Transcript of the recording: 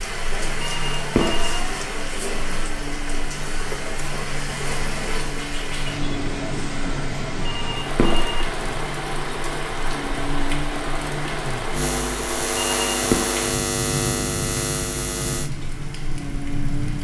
(no speech)